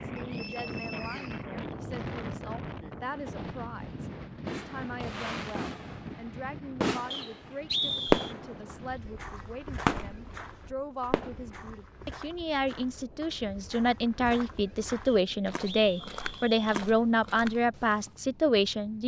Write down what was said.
seeing the dead man lying there, he said to himself, "That is a prize. This time I have done well." And dragging the body with great difficulty to the sledge which was waiting for him, drove off with his brood. Pecuniary institutions do not entirely fit the situation of today, for they have grown up under a past situation